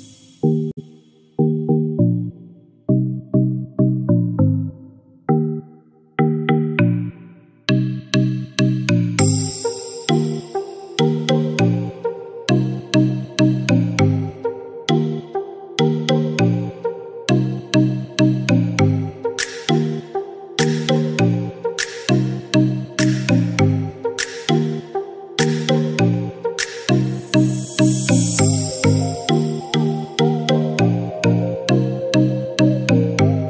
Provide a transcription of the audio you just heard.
(no speech)